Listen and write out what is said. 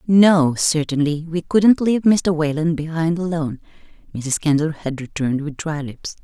No, certainly, we couldn't leave Mr. Whalen behind alone, Mrs. Kendall had returned with dry lips.